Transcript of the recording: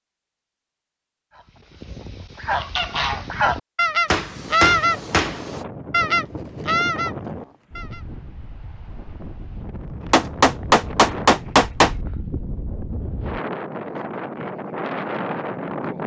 (no speech)